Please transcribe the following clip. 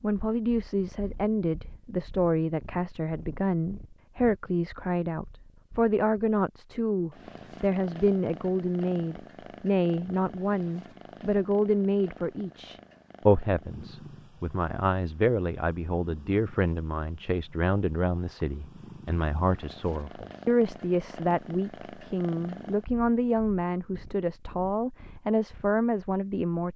When Polydeuces had ended the story that Castor had begun, Heracles cried out, "For the Argonauts too there has been a golden maid, nay, not one, but a golden maid for each." O heavens! With my eyes verily I behold a dear friend of mine chased round and round the city, and my heart is sorrowful. Eurystheus, that weak king, looking on the young man who stood as tall and as firm as one of the immortals,